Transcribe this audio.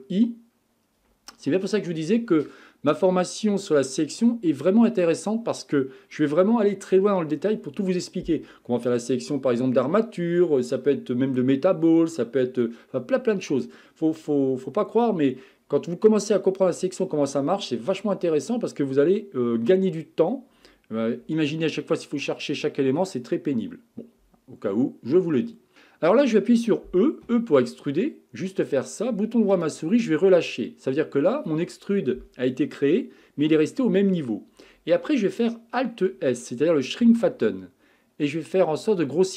I. C'est bien pour ça que je vous disais que ma formation sur la sélection est vraiment intéressante parce que je vais vraiment aller très loin dans le détail pour tout vous expliquer. Comment faire la sélection par exemple d'armature, ça peut être même de métabol, ça peut être plein de choses. Faut pas croire, mais quand vous commencez à comprendre la sélection, comment ça marche, c'est vachement intéressant parce que vous allez gagner du temps. Imaginez à chaque fois s'il faut chercher chaque élément, c'est très pénible. Bon, au cas où, je vous le dis. Alors là, je vais appuyer sur E pour extruder, juste faire ça, bouton droit ma souris, je vais relâcher. Ça veut dire que là, mon extrude a été créé, mais il est resté au même niveau. Et après, je vais faire Alt S, c'est-à-dire le shrink fatten. Et je vais faire en sorte de grossir